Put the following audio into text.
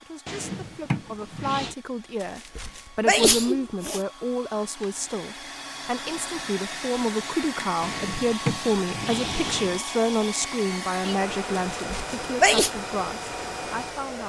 It was just the flip of a fly-tickled ear, but it was a movement where all else was still, and instantly the form of a kudu cow appeared before me as a picture is thrown on a screen by a magic lantern, thickly across the grass. I found out